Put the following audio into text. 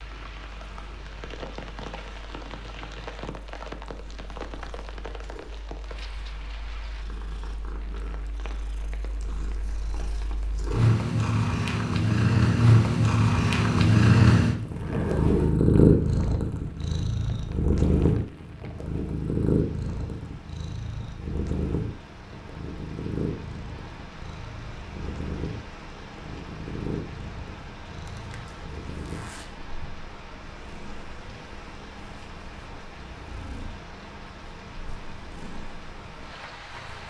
(no speech)